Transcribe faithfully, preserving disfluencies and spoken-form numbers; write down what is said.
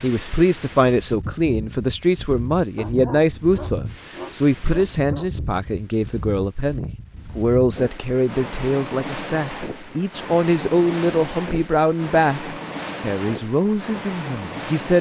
He was pleased to find it so clean, for the streets were muddy and he had nice boots on, so he put his hand in his pocket and gave the girl a penny. Squirrels that carried their tails like a sack, each on his own little humpy brown back, carries roses and honey, he said